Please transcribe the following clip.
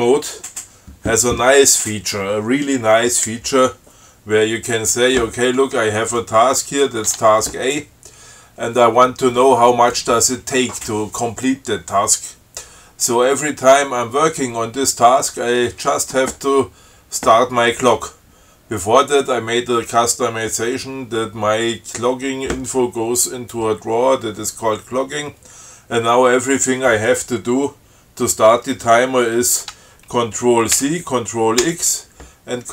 mode has a nice feature, a really nice feature, where you can say, okay, look, I have a task here, that's task A, and I want to know how much does it take to complete that task. So every time I'm working on this task, I just have to start my clock. Before that I made a customization that my clocking info goes into a drawer that is called clocking, and now everything I have to do to start the timer is Control C, Control X and